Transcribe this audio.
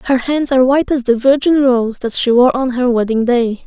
Her hands are white as the virgin rose that she wore on her wedding day.